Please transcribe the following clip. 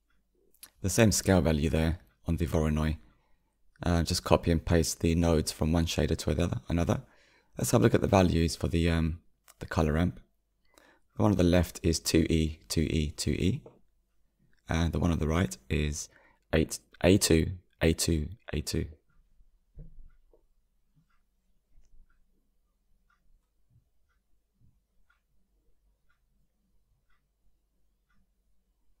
the same scale value there on the Voronoi. Just copy and paste the nodes from one shader to another. Let's have a look at the values for the color ramp. The one on the left is 2E, 2E, 2E. And the one on the right is A2, A2, A2.